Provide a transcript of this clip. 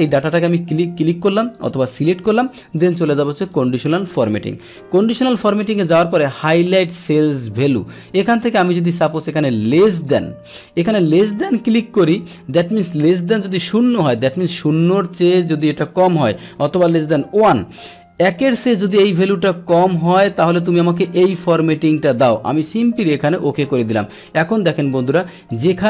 এই ডাটাটাকে আমি ক্লিক করলাম অথবা সিলেক্ট করলাম, দেন চলে যাব হচ্ছে কন্ডিশনাল ফরম্যাটিং। কন্ডিশনাল ফরম্যাটিংয়ে যাওয়ার পরে হাইলাইট সেলস ভ্যালু, এখান থেকে আমি যদি সাপোজ এখানে লেস দেন ক্লিক করি, দ্যাট মিনস লেস দেন যদি 0 হয়, দ্যাট মিনস 0-র চেয়ে যদি এটা কম হয়, অথবা লেস দেন 1, 1-এর চেয়ে যদি এই ভ্যালুটা কম হয় তাহলে তুমি আমাকে এই ফরম্যাটিংটা দাও। আমি সিম্পলি এখানে ওকে করে দিলাম। এখন দেখেন বন্ধুরা, যেখানে